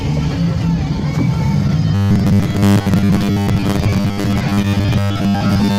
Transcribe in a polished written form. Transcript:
(no speech)